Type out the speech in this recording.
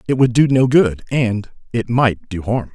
it would do no good and it might do harm.